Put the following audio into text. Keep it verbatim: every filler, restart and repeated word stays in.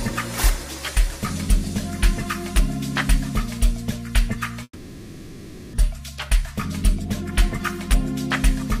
(no speech)